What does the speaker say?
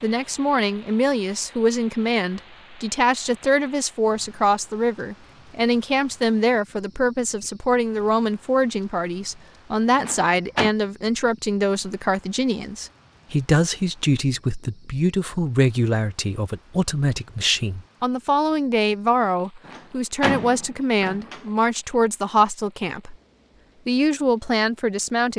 The next morning, Emilius, who was in command, detached a third of his force across the river, and encamped them there for the purpose of supporting the Roman foraging parties on that side and of interrupting those of the Carthaginians. He does his duties with the beautiful regularity of an automatic machine. On the following day, Varro, whose turn it was to command, marched towards the hostile camp. The usual plan for dismounting